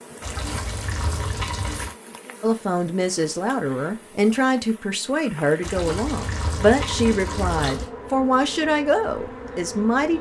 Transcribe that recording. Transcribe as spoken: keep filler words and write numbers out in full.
Ella phoned Missus Louderer and tried to persuade her to go along, but she replied, "For why should I go? It's mighty